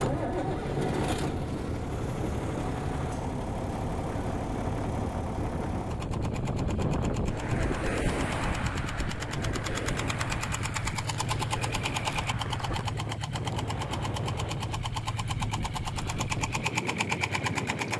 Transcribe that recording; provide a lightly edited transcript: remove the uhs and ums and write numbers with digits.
(no speech)